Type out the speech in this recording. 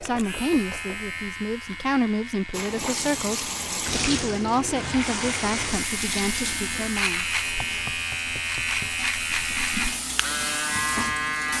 Simultaneously with these moves and counter-moves in political circles, the people in all sections of this vast country began to speak their minds.